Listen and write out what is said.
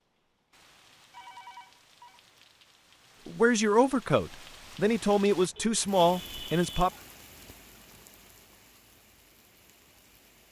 Where's your overcoat? Then he told me it was too small, and his pop...